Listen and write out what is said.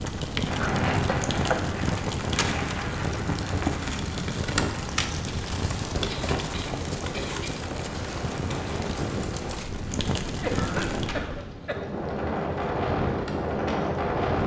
(no speech)